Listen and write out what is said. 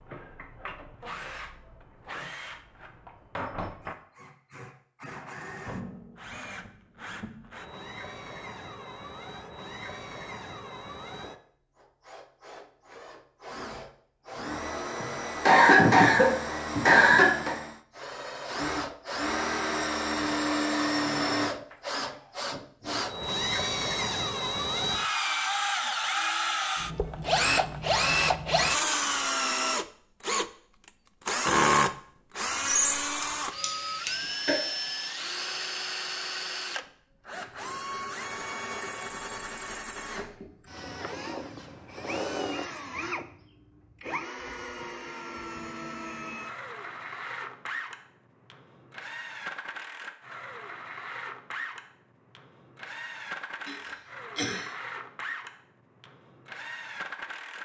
(no speech)